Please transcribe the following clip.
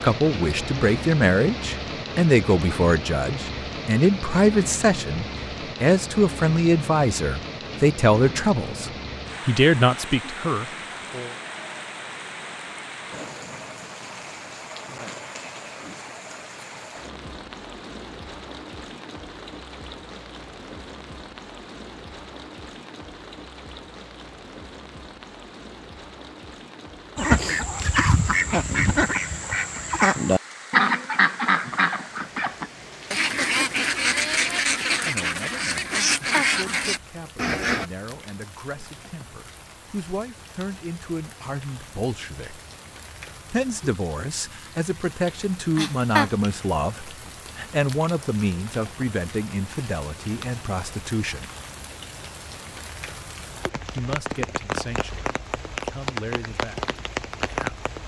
couple wish to break their marriage, and they go before a judge, and in private session, as to a friendly adviser, they tell their troubles. He dared not speak to her. Narrow and aggressive temper, whose wife turned into an ardent Bolshevik. Hence divorce as a protection to monogamous love and one of the means of preventing infidelity and prostitution. He must get to the sanctuary. Come, Larry the Bat.